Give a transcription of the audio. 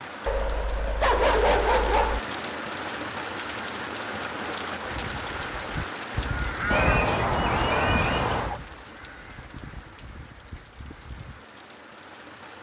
(no speech)